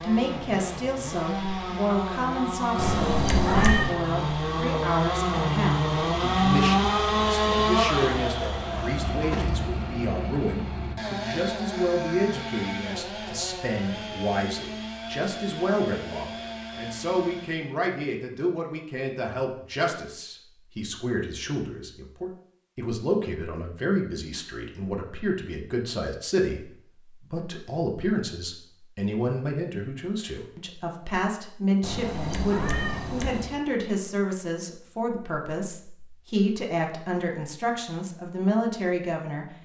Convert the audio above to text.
Make Castile soap, boil common soft soap in lemon oil 3 hours and a half. Commission. Instead of assuring us that increased wages will be our ruin, could just as well be educating us to spend wisely. Just as well, Redlaw. And so we came right here to do what we can to help justice. He squared his shoulders. It was located on a very busy street in what appeared to be a good-sized city, but to all appearances, anyone might enter who chose to. Of past midshipman Woodward, who had tendered his services for the purpose, he to act under instructions of the military governor